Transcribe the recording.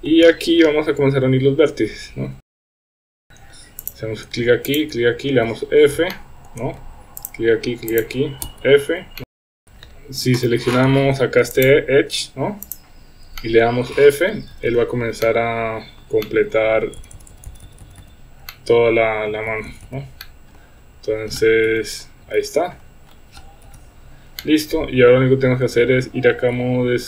Y aquí vamos a comenzar a unir los vértices, ¿no? Hacemos clic aquí, le damos F, ¿no? Clic aquí, F, ¿no? Si seleccionamos acá este Edge, ¿no? Y le damos F, él va a comenzar a completar toda la mano, ¿no? Entonces, ahí está. Listo, y ahora lo único que tengo que hacer es ir acá a modo de